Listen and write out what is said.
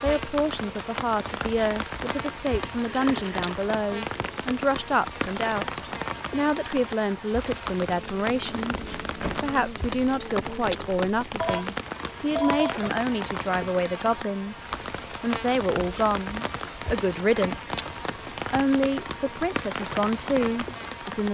They are portions of the heart of the earth which have escaped from the dungeon down below, and rushed up from doubt. Now that we have learned to look at them with admiration, perhaps we do not give quite awe enough of them. He had made them only to drive away the goblins, and they were all gone. A good riddance! Only the Princess has gone too, as in the